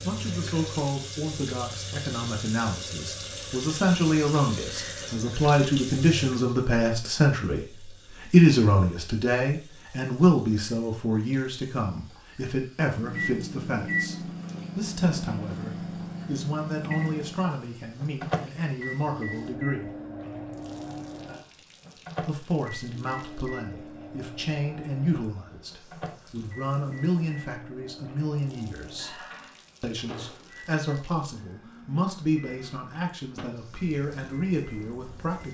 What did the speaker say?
Much of the so-called orthodox economic analysis was essentially erroneous as applied to the conditions of the past century. It is erroneous today, and will be so for years to come, if it ever fits the facts. This test, however, is one that only astronomy can meet in any remarkable degree. The force in Mount Pelée, if chained and utilized, would run 1,000,000 factories 1,000,000 years. As are possible, must be based on actions that appear and reappear with practical